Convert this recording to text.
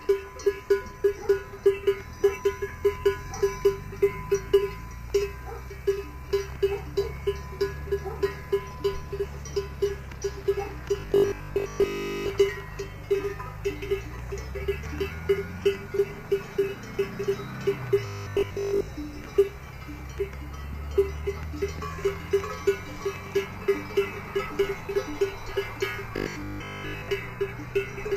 (no speech)